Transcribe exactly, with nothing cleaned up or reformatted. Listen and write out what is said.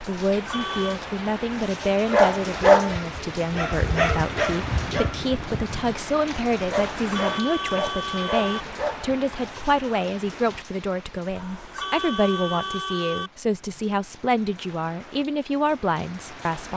The woods and fields were nothing but a barren desert of loneliness to Daniel Burton without Keith. But Keith, with a tug so imperative that Susan had no choice but to obey, turned his head quite away as he groped for the door to go in. "Everybody will want to see you, so's to see how splendid you are, even if you are blind," Grass